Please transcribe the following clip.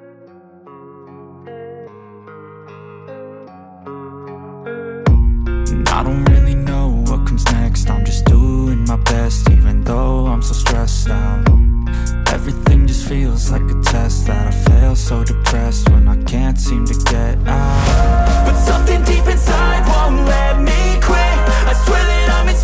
I don't really know what comes next, I'm just doing my best, even though I'm so stressed out. Everything just feels like a test that I fail, so depressed when I can't seem to get out. But something deep inside won't let me quit, I swear that I'm